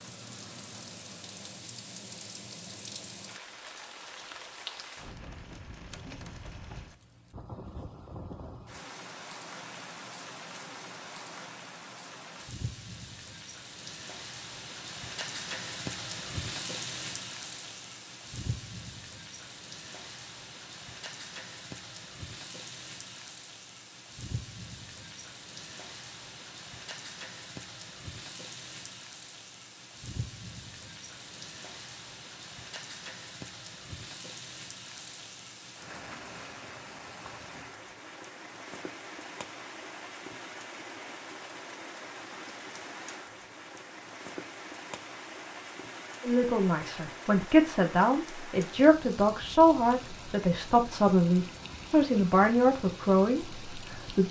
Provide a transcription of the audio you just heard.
A little nicer. When Kit sat down, it jerked the dog so hard that they stopped suddenly. Those in the barnyard were crowing. The